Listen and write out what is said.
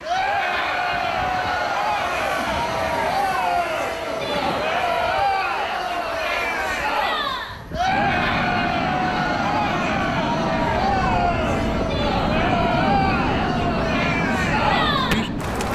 (no speech)